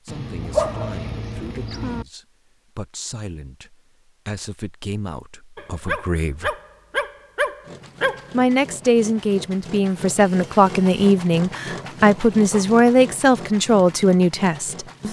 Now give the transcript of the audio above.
Something is flying through the trees, but silent, as if it came out of a grave. My next day's engagement being for 7 o'clock in the evening, I put Mrs. Roylake self-control to a new test.